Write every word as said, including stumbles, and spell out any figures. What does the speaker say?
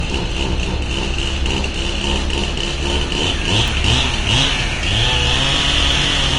(no speech)